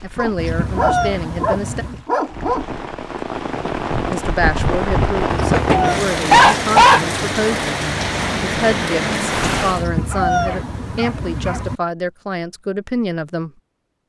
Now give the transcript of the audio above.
A friendlier understanding had been established. Mr. Bashwood had proved himself worthy of the confidence reposed in him. His head gifts, father and son, had amply justified their client's good opinion of them.